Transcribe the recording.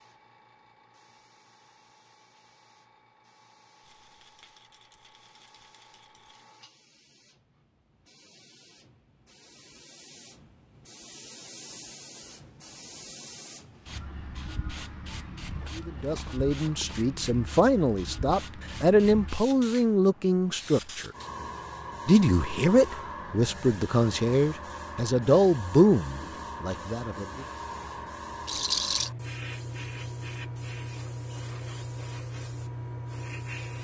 The dust-laden streets and finally stopped at an imposing-looking structure. "Did you hear it?" whispered the concierge, as a dull boom, like that of a...